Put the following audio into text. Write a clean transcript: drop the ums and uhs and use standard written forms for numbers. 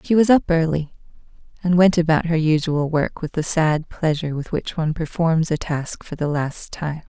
He was up early, and went about her usual work with the sad pleasure with which one performs a task for the last time.